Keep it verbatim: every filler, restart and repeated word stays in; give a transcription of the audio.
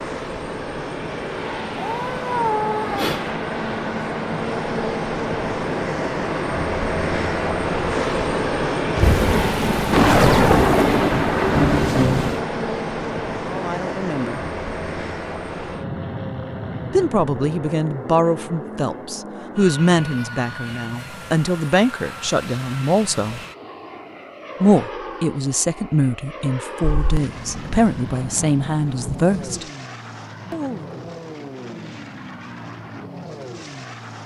Then probably he began to borrow from Phelps, who is Manton's backer now, until the banker shut down on him also. More, it was his second murder in four days, apparently by the same hand as the first.